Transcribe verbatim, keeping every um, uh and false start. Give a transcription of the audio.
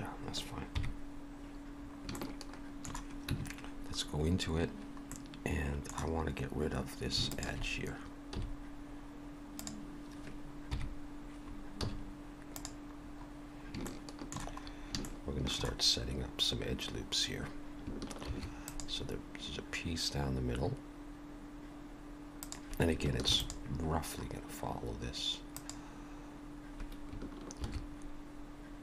Yeah, that's fine. Let's go into it, and I want to get rid of this edge here. We're going to start setting up some edge loops here. So there's a piece down the middle, and again it's roughly going to follow this.